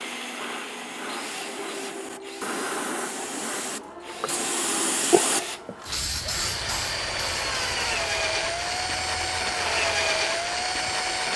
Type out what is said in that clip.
(no speech)